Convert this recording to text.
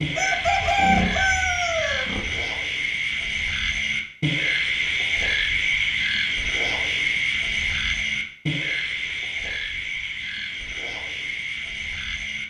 (no speech)